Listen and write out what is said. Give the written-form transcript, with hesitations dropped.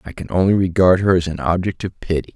I can only regard her as an object of pity.